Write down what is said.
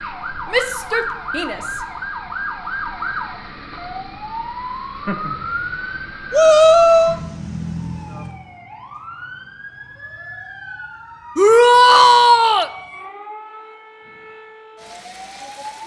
Mr. Penis.